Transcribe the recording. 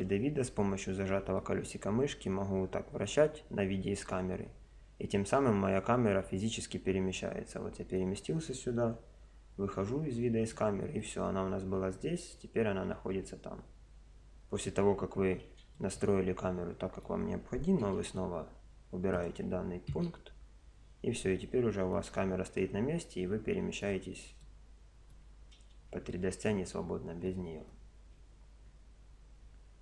Вида с помощью зажатого колесика мышки могу вот так вращать на виде из камеры. И тем самым моя камера физически перемещается. Вот я переместился сюда, выхожу из вида из камеры, и все, она у нас была здесь, теперь она находится там. После того, как вы настроили камеру так, как вам необходимо, вы снова убираете данный пункт, и все, и теперь уже у вас камера стоит на месте, и вы перемещаетесь по 3D-сцене свободно, без нее.